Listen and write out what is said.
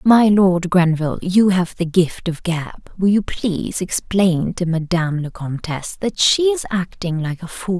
"My Lord Grenville, you have the gift of gab. Will you please explain to Madame la Comtesse that she is acting like a fool